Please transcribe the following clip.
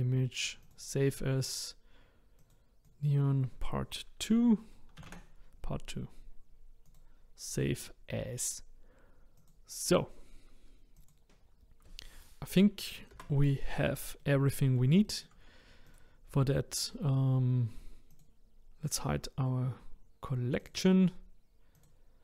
image save as Neon part 2. Save as. So I think we have everything we need for that. Let's hide our collection.